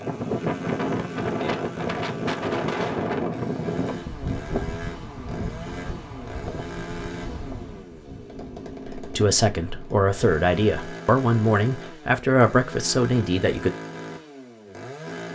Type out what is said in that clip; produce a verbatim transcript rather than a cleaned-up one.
To a second or a third idea. Or one morning, after a breakfast so dainty that you could